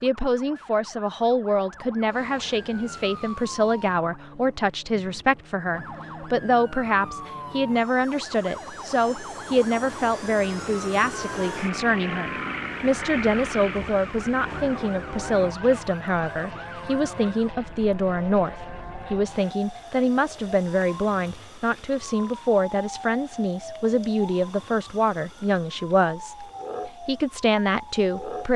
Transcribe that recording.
The opposing force of a whole world could never have shaken his faith in Priscilla Gower or touched his respect for her. But though perhaps he had never understood it, so he had never felt very enthusiastically concerning her. Mr. Dennis Oglethorpe was not thinking of Priscilla's wisdom, however. He was thinking of Theodora North. He was thinking that he must have been very blind not to have seen before that his friend's niece was a beauty of the first water, young as she was. He could stand that too.